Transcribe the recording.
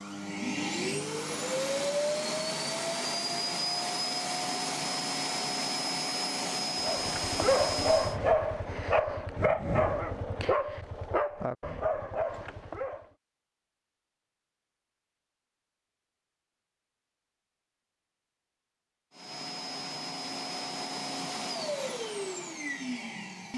(no speech)